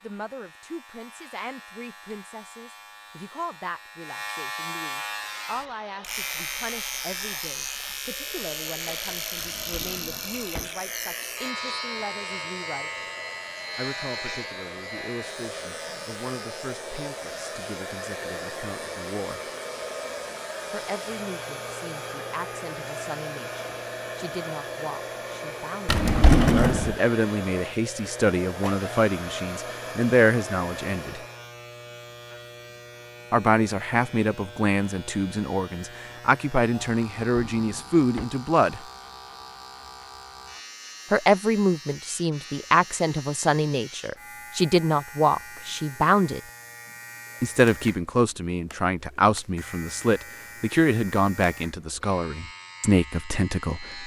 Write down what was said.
The mother of 2 princes and 3 princesses? If you call that relaxation, Louis, all I ask is to be punished every day, particularly when my punishment is to remain with you and write such interesting letters as we write. I recall particularly the illustration of one of the first pamphlets to give a consecutive account of the war. Her every movement seemed the accent of a sunny nature. She did not walk, she bounded. The artist had evidently made a hasty study of one of the fighting machines, and there his knowledge ended. Our bodies are half made up of glands and tubes and organs, occupied in turning heterogeneous food into blood. Her every movement seemed the accent of a sunny nature. She did not walk, she bounded. Instead of keeping close to me and trying to oust me from the slit, the curate had gone back into the scullery. Snake of tentacle,